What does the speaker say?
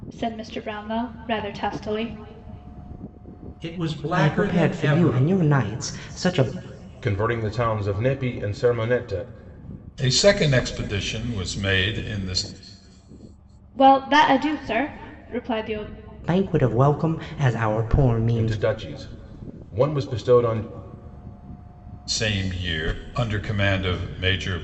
said Mr. Brownlow, rather testily. It was blacker than ever. I prepared for you and your knights such a... Converting the towns of Nepi and Sermonetta. A second expedition was made in this... Well, that I do, sir, replied the old... banquet of welcome as our poor means... into duchies. One was bestowed on... same year, under command of Major